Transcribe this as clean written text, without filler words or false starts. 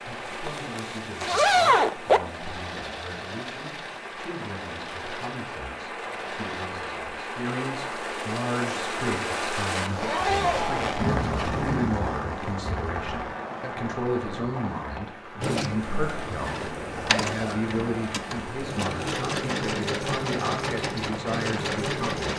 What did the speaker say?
Large space consideration, have control of his own mind, and perfect, and have the ability to keep his mind concentrated upon the object he desires to accomplish.